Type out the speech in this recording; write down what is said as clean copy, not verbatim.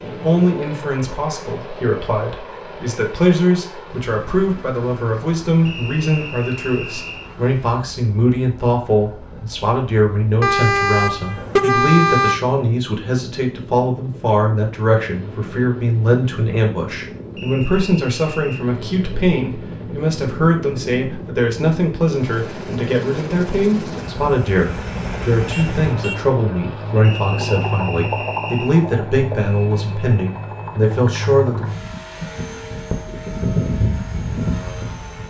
"The only inference possible," he replied, "is that pleasures which are approved by the lover of wisdom and reason are the truest." Running Fox seemed moody and thoughtful, and Spotted Deer made no attempt to rouse him. He believed that the Shawnees would hesitate to follow them far in that direction for fear of being led into an ambush. And when persons are suffering from acute pain, you must have heard them say that there is nothing pleasanter than to get rid of their pain? Spotted Deer, there are two things that trouble me, Running Fox said finally. They believed that a big battle was impending, and they felt sure that